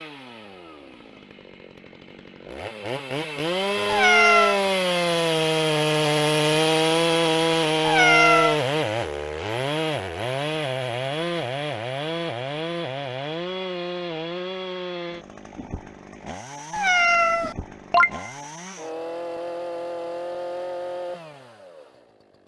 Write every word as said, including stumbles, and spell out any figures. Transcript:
(no speech)